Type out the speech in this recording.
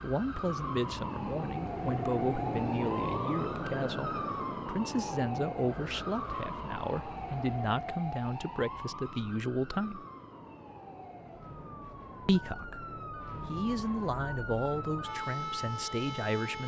One pleasant midsummer morning, when Bobo had been nearly a year at the castle, Princess Zenza overslept half an hour and did not come down to breakfast at the usual time. Peacock. He is in the line of all those tramps and stage Irishmen